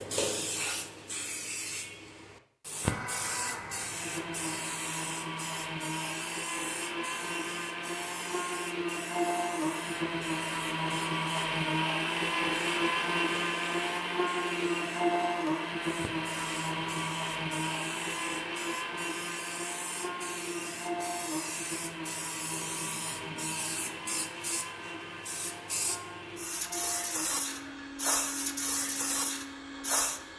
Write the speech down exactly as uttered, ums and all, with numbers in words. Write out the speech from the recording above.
(no speech)